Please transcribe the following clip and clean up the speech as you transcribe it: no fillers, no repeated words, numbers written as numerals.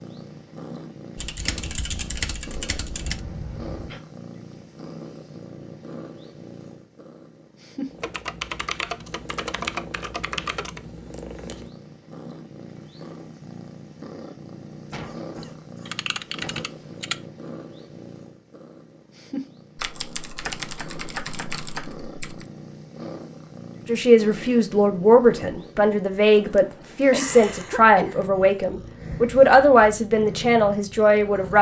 After she has refused Lord Warburton, under the vague but fierce sense of triumph over Wakem, which would otherwise have been the channel his joy would have